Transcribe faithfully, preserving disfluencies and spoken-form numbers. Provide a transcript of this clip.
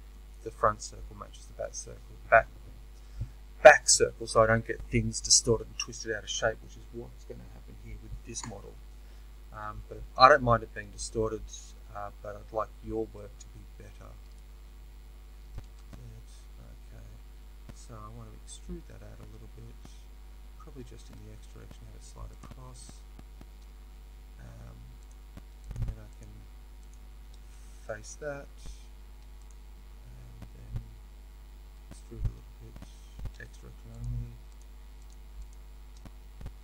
the front circle matches the back circle, back, back circle, so I don't get things distorted and twisted out of shape, which is what's going to happen here with this model. Um, but I don't mind it being distorted, uh, but I'd like your work to be better. Okay, so I want to extrude that out a little bit, probably just in the X direction, have it slide across. Um, and then I can face that, and then extrude a little bit, X direction only.